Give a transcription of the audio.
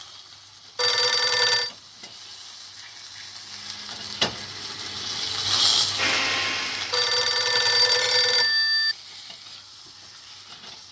(no speech)